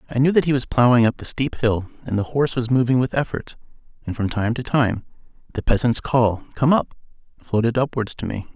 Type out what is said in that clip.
I knew that he was plowing up the steep hill, and the horse was moving with effort, and from time to time, the peasant's call, "Come up," floated upwards to me.